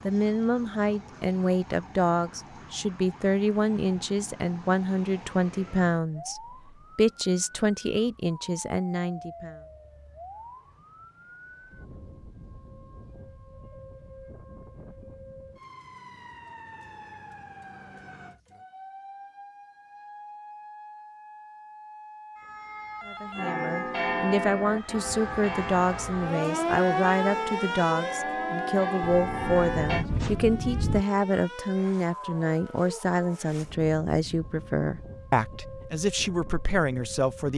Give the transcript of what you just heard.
The minimum height and weight of dogs should be 31 inches and 120 pounds. Bitches 28 inches and 90 pounds. I have a hammer, and if I want to succor the dogs in the race, I will ride up to the dogs and kill the wolf for them. You can teach the habit of tonguing after night or silence on the trail as you prefer. Act as if she were preparing herself for the